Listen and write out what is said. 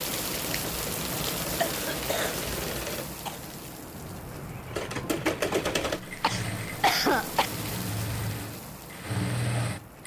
(no speech)